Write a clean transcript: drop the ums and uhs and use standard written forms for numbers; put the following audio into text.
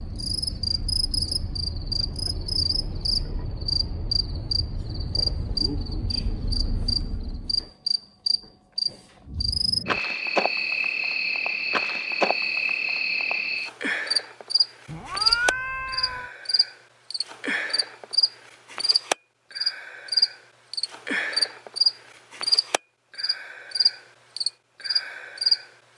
(no speech)